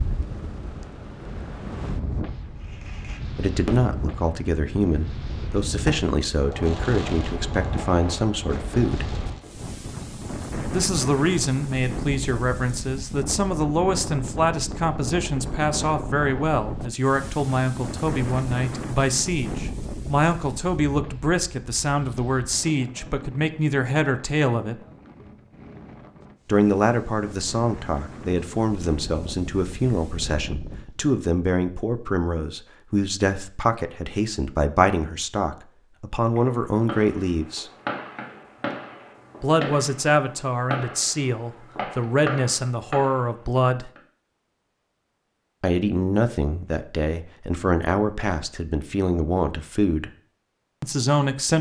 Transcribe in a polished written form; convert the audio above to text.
But it did not look altogether human, though sufficiently so to encourage me to expect to find some sort of food. This is the reason, may it please your reverences, that some of the lowest and flattest compositions pass off very well, as Yorick told my Uncle Toby one night, by siege. My Uncle Toby looked brisk at the sound of the word siege, but could make neither head or tail of it. During the latter part of the song talk, they had formed themselves into a funeral procession, 2 of them bearing poor Primrose, whose death Pocket had hastened by biting her stalk, upon one of her own great leaves. Blood was its avatar and its seal, the redness and the horror of blood. I had eaten nothing that day, and for an hour past had been feeling the want of food. It's his own eccentric